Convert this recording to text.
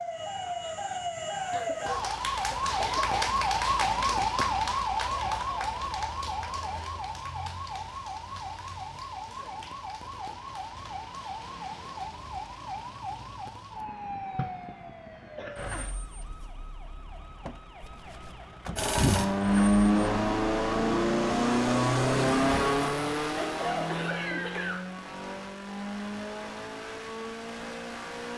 (no speech)